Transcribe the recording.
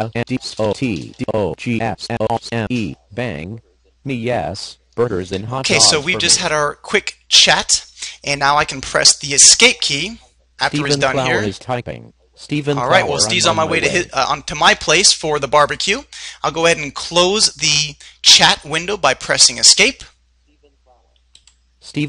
Bang. Me yes. Burgers and hot dogs. Okay, so we just had our quick chat, and now I can press the escape key after it's done here. Is typing. All right, well, Steve's on my way to to my place for the barbecue. I'll go ahead and close the chat window by pressing escape.